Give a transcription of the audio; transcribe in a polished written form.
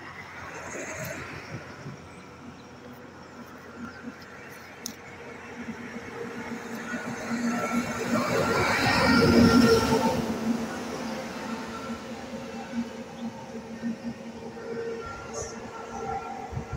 (no speech)